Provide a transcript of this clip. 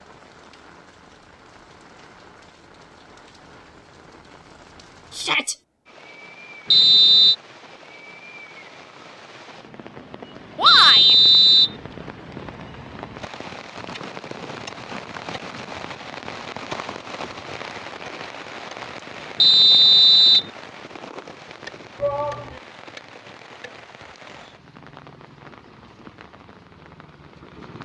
Shit! Why?